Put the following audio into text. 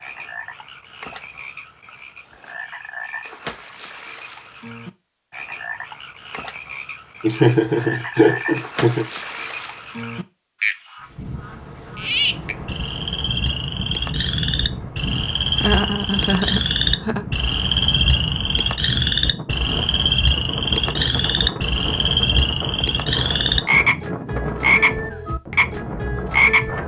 (no speech)